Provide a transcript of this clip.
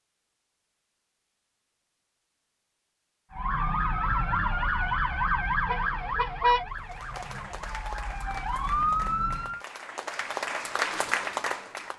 (no speech)